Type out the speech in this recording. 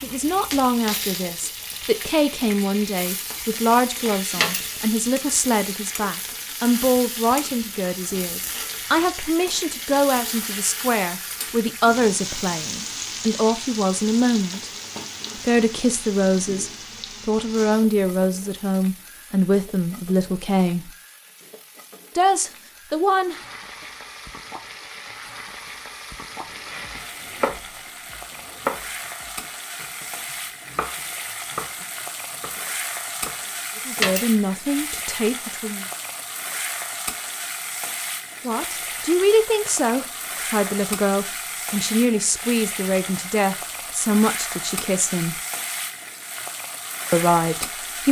It was not long after this that Kay came one day with large gloves on and his little sled at his back and bawled right into Gerda's ears, "I have permission to go out into the square where the others are playing," and off he was in a moment. Gerda kissed the roses, thought of her own dear roses at home, and with them of little Kay. "Does the one..." Gerda nothing to take between them. "What? Do you really think so?" cried the little girl, and she nearly squeezed the raven to death, so much did she kiss him. Arrived.